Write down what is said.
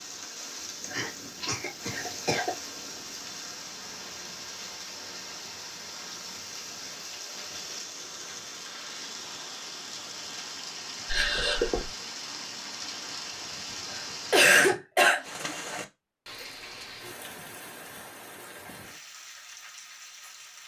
(no speech)